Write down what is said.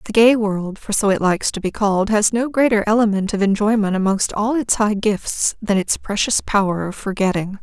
The gay world, for so it likes to be called, has no greater element of enjoyment amongst all its high gifts than its precious power of forgetting.